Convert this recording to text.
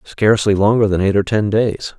scarcely longer than 8 or 10 days.